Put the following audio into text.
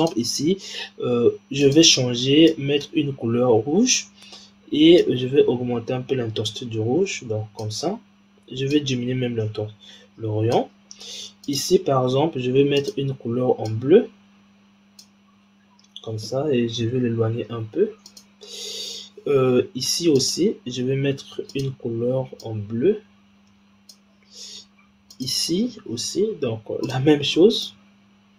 ici, je vais changer, mettre une couleur rouge et je vais augmenter un peu l'intensité du rouge, donc comme ça. Je vais diminuer même le rayon. Ici par exemple, je vais mettre une couleur en bleu, comme ça, et je vais l'éloigner un peu. Ici aussi, je vais mettre une couleur en bleu. Ici aussi, donc la même chose.